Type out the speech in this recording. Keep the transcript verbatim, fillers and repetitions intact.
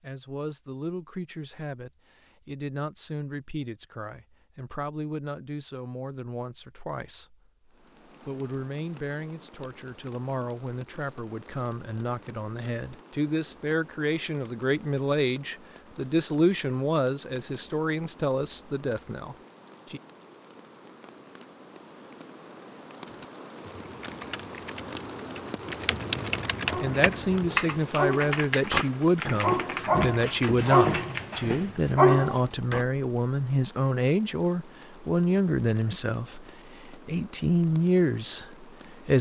As was the little creature's habit, it did not soon repeat its cry, and probably would not do so more than once or twice, but would remain bearing its torture till the morrow, when the trapper would come and knock it on the head. To this fair creation of the great Middle Age, the dissolution was, as historians tell us, the death knell. And that seemed to signify rather that she would come than that she would not. Too, that a man ought to marry a woman his own age, or one younger than himself. Eighteen years.